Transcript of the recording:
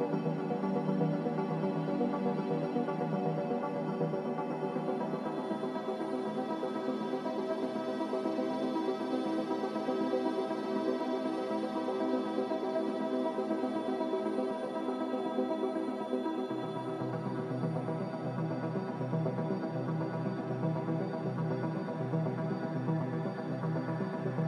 (no speech)